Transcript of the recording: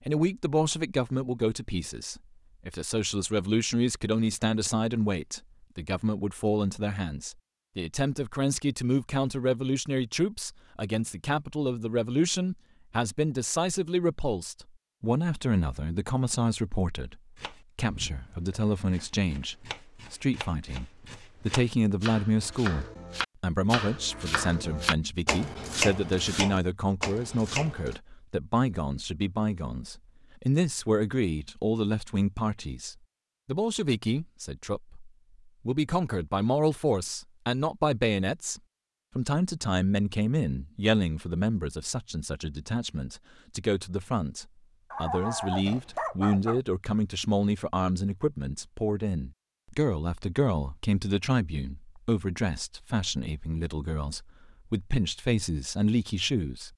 In a week, the Bolshevik government will go to pieces. If the socialist revolutionaries could only stand aside and wait, the government would fall into their hands. The attempt of Kerensky to move counter-revolutionary troops against the capital of the revolution has been decisively repulsed. One after another, the commissars reported capture of the telephone exchange, street fighting, the taking of the Vladimir school. Abramovich, for the center of Mensheviki, said that there should be neither conquerors nor conquered, that bygones should be bygones. In this were agreed all the left-wing parties. The Bolsheviki, said Trupp, will be conquered by moral force and not by bayonets. From time to time men came in, yelling for the members of such and such a detachment to go to the front. Others, relieved, wounded, or coming to Smolny for arms and equipment, poured in. Girl after girl came to the tribune, overdressed, fashion-aping little girls, with pinched faces and leaky shoes.